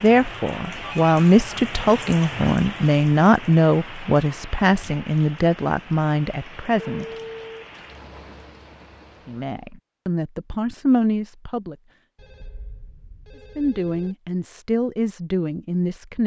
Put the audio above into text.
Therefore, while Mr. Tulkinghorn may not know what is passing in the Dedlock mind at present, he may that the parsimonious public has been doing and still is doing in this connection